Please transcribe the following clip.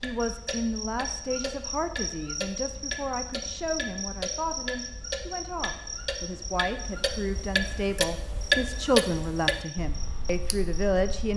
He was in the last stages of heart disease, and just before I could show him what I thought of him, he went off. But his wife had proved unstable. His children were left to him. Through the village, he